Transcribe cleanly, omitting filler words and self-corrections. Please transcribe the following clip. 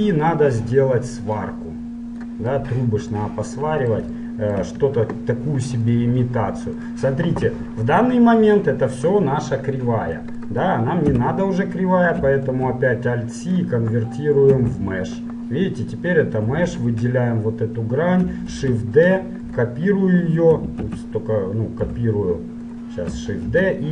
И надо сделать сварку. Да, трубы надо посваривать, что-то такую себе имитацию. Смотрите, в данный момент это все наша кривая. Да, нам не надо уже кривая, поэтому опять Alt-C конвертируем в Mesh. Видите, теперь это Mesh, выделяем вот эту грань, Shift-D, копирую ее, только копирую, сейчас Shift-D и